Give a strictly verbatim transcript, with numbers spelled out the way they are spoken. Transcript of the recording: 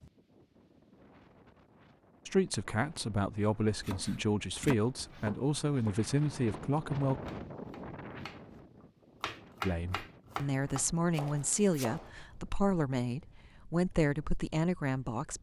Streets of cats about the obelisk in St George's Fields, and also in the vicinity of Clerkenwell Lane. There this morning when Celia, the parlour maid, went there to put the anagram box